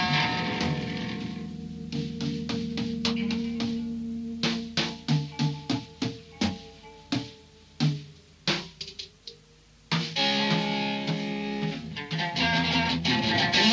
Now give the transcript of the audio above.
(no speech)